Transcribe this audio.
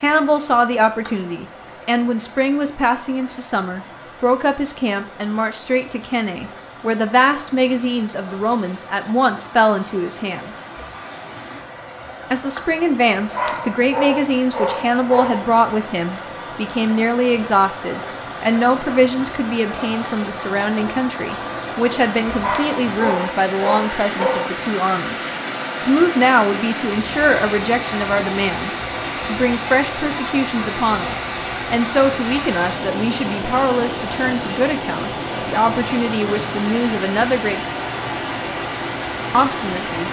Hannibal saw the opportunity, and when spring was passing into summer, broke up his camp and marched straight to Cannae, where the vast magazines of the Romans at once fell into his hands. As the spring advanced, the great magazines which Hannibal had brought with him became nearly exhausted, and no provisions could be obtained from the surrounding country, which had been completely ruined by the long presence of the two armies. To move now would be to ensure a rejection of our demands, to bring fresh persecutions upon us, and so to weaken us that we should be powerless to turn to good account the opportunity which the news of another great obstinacy